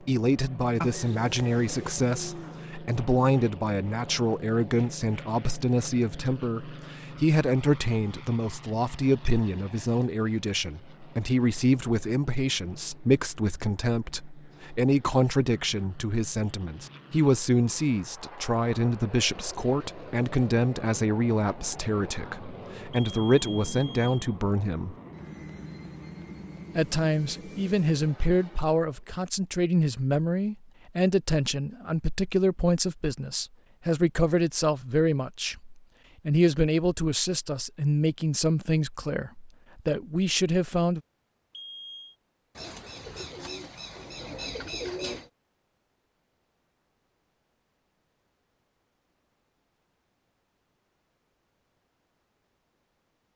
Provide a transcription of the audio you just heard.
Elated by this imaginary success, and blinded by a natural arrogance and obstinacy of temper, he had entertained the most lofty opinion of his own erudition, and he received with impatience, mixed with contempt, any contradiction to his sentiments. He was soon seized, tried in the bishop's court, and condemned as a relapsed heretic, and the writ was sent down to burn him. At times, even his impaired power of concentrating his memory and attention on particular points of business has recovered itself very much, and he has been able to assist us in making some things clear that we should have found